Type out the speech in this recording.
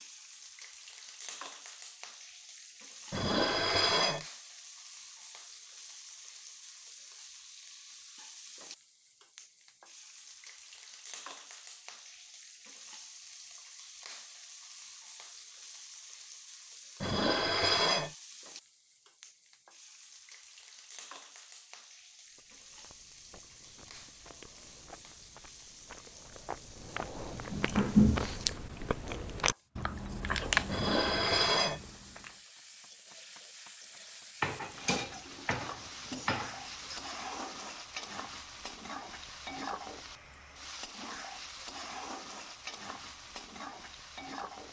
(no speech)